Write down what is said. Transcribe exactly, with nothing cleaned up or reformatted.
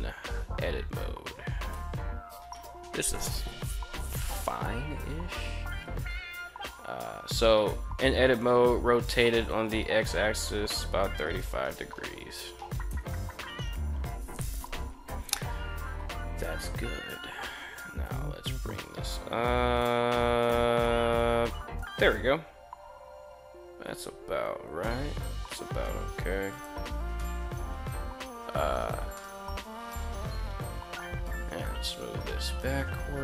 edit mode. This is fine-ish. Uh, so in edit mode, rotated on the x-axis about thirty-five degrees. That's good. Now let's bring this up. There we go. That's about right. That's about okay. Uh, and smooth this backward.